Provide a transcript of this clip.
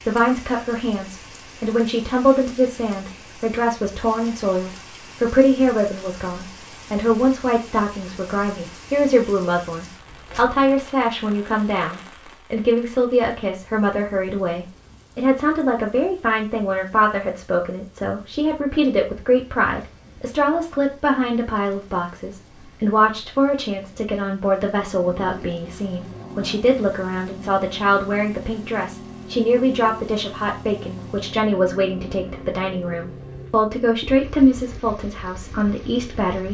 The vines cut her hands, and when she tumbled into the sand her dress was torn and soiled, her pretty hair ribbon was gone, and her once white stockings were grimy. "Here is your blue muslin. I'll tie your sash when you come down," and giving Sylvia a kiss her mother hurried away. It had sounded like a very fine thing when her father had spoken it, so she had repeated it with great pride. Estralla slipped behind a pile of boxes and watched for a chance to get on board the vessel without being seen. When she did look around and saw the child wearing the pink dress, she nearly dropped the dish of hot bacon which Jenny was waiting to take to the dining room. Told to go straight to Mrs. Fulton's house on the East Battery,